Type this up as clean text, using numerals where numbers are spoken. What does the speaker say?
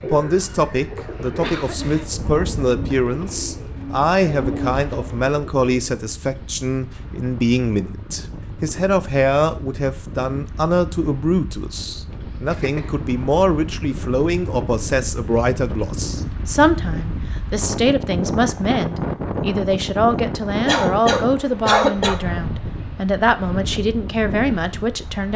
Upon this topic, the topic of Smith's personal appearance, I have a kind of melancholy satisfaction in being minute. His head of hair would have done honor to a Brutus. Nothing could be more richly flowing or possess a brighter gloss. Sometime this state of things must mend. Either they should all get to land, or all go to the bottom and be drowned. And at that moment she didn't care very much which it turned